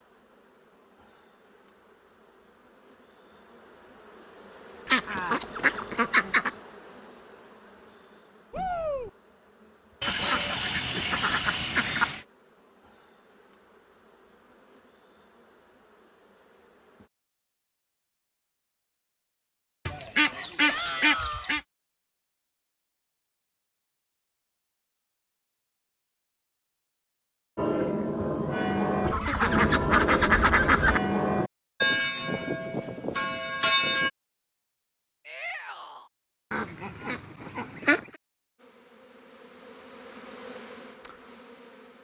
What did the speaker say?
(no speech)